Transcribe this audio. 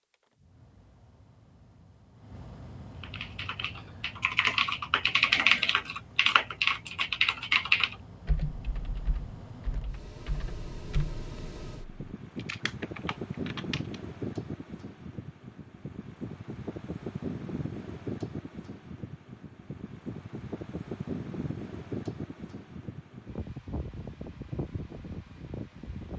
(no speech)